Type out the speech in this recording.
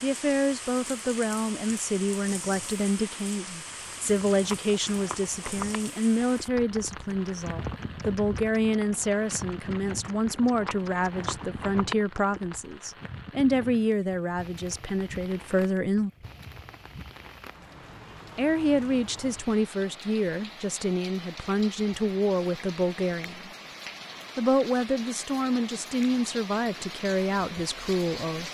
The affairs both of the realm and the city were neglected and decaying. Civil education was disappearing, and military discipline dissolved. The Bulgarian and Saracen commenced once more to ravage the frontier provinces, and every year their ravages penetrated further inland. Ere he had reached his 21st year, Justinian had plunged into war with the Bulgarians. The boat weathered the storm, and Justinian survived to carry out his cruel oath.